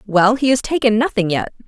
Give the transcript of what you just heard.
Well, he has taken nothing yet.